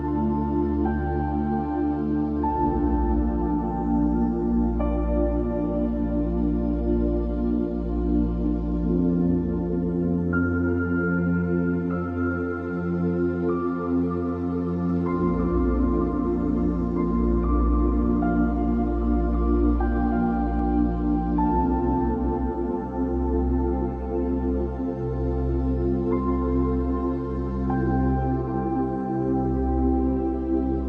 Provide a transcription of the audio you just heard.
(no speech)